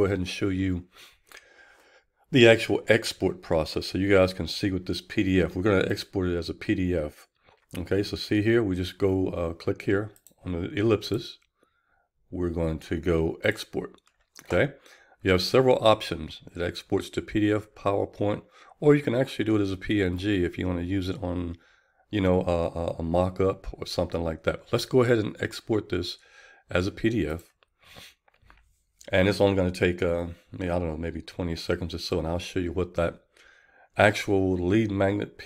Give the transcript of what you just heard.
Go ahead and show you the actual export process so you guys can see with this PDF. We're going to export it as a PDF. Okay, so see here, we just go click here on the ellipsis. We're going to go export. Okay, you have several options. It exports to PDF, PowerPoint, or you can actually do it as a PNG if you want to use it on, you know, a mock-up or something like that. Let's go ahead and export this as a PDF. And it's only going to take, I don't know, maybe 20 seconds or so, and I'll show you what that actual lead magnet